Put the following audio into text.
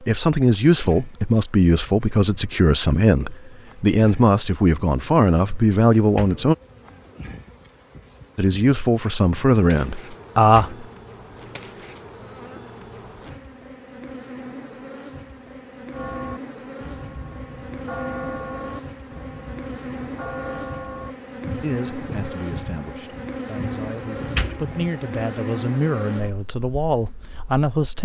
If something is useful, it must be useful because it secures some end. The end must, if we have gone far enough, be valuable on its own. It is useful for some further end. Has to be established. But near to that there was a mirror nailed to the wall, and it was